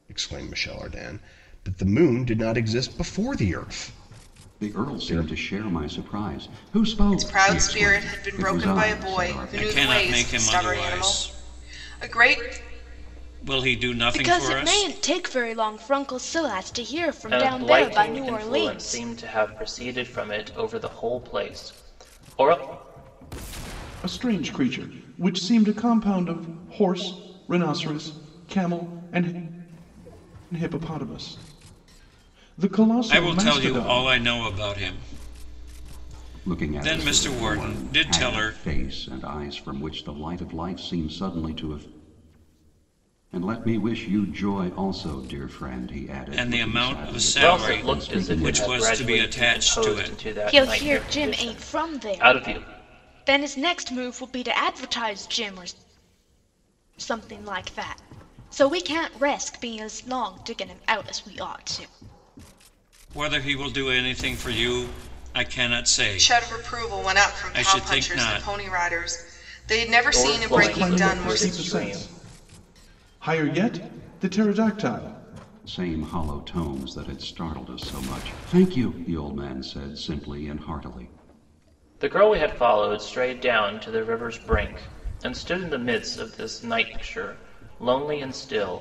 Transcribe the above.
exclaimed Michel Ardan, "that the moon did not exist before the Earth." The Earl seemed to share my surprise. Who spoke? Its proud spirit had been broken by a boy who knew the ways of the stubborn animal. A great... Will he do nothing for us? Because it mayn't take very long for Uncle Silas to hear from down there by New Orleans. Influence seemed to have proceeded from it over the whole place. Or a strange creature, which seemed a compound of horse, rhinoceros, camel, and hippopotamus. The colossal I will tell you all I know about him. Looking at then Mr. Warden did tell her face and eyes from which the light of life seemed suddenly to have... And let me wish you joy also, dear friend, he added. And the amount of salary which was to be attached to it. He'll hear Jim ain't from there. Out of view. Then his next move will be to advertise Jim or something like that. So we can't risk being as long digging him out as we ought to. Whether he will do anything for you, I cannot say. A shout of approval went up from cowpunchers and pony riders. They had never seen a breaking done more strange. Higher yet, the pterodactyl. Same hollow tones that had startled us so much. Thank you, the old man said simply and heartily. The girl we had followed strayed down to the river's brink, and stood in the midst of this night picture, lonely and still,